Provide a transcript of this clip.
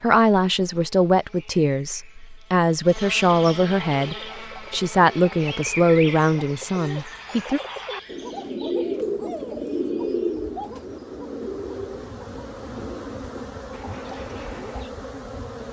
Her eyelashes were still wet with tears, as, with her shawl over her head, she sat looking at the slowly rounding sun.